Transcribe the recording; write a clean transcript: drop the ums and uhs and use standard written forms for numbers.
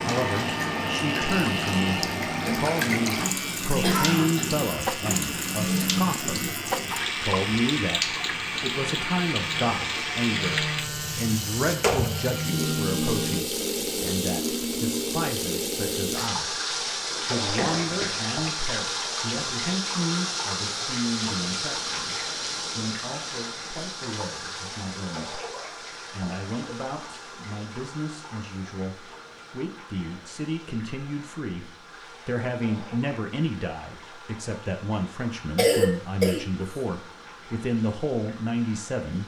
However, she turned from me and called me profane fellow and a scoffer, told me that it was a time of God's anger and dreadful judgments were approaching, and that despisers such as I should wander and perish. The apprehension of experiencing the infection went also quite below of my illness, and I went about my business as usual. The city continued free, there having never any died, except that one Frenchman whom I mentioned before, within the whole 97